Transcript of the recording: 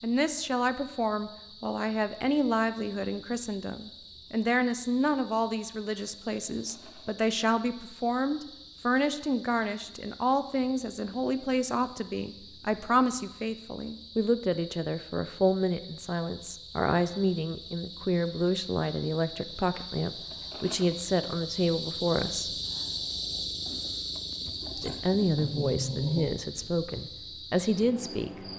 And this shall I perform while I have any livelihood in Christendom. And there is none of all these religious places, but they shall be performed, furnished and garnished in all things as an holy place ought to be. I promise you faithfully." We looked at each other for a full minute in silence, our eyes meeting in the queer bluish light of the electric pocket lamp which he had set on the table before us. If any other voice than his had spoken, as he did speak,